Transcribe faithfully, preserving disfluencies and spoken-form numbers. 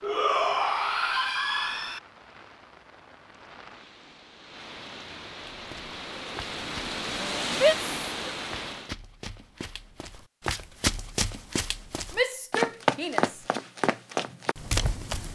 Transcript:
Mister Penis.